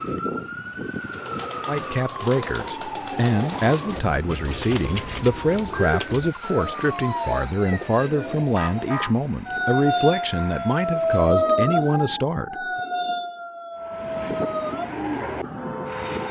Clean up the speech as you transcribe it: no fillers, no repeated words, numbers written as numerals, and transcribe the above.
White-capped breakers, and as the tide was receding, the frail craft was of course drifting farther and farther from land each moment, a reflection that might have caused anyone a start.